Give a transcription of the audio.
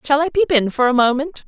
Shall I peep in for a moment?